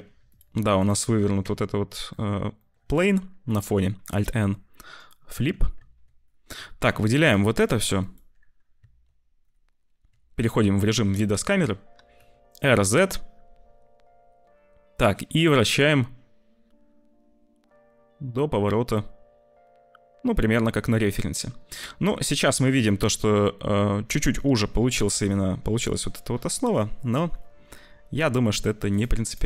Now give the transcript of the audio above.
Да, у нас вывернут вот это вот plane на фоне. Alt-N. Flip. Так, выделяем вот это все. Переходим в режим вида с камеры. RZ. Так, и вращаем до поворота. Ну, примерно как на референсе. Ну, сейчас мы видим то, что чуть-чуть уже получилась вот эта вот основа. Но я думаю, что это не принципиально.